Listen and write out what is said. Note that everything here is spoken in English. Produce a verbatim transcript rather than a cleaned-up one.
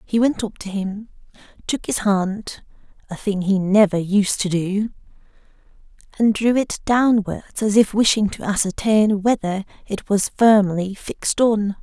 He went up to him, took his hand, a thing he never used to do, and drew it downwards as if wishing to ascertain whether it was firmly fixed on.